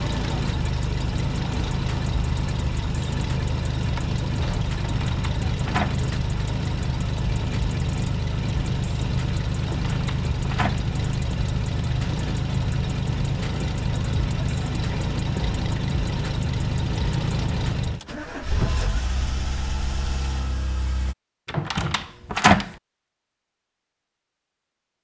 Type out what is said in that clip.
(no speech)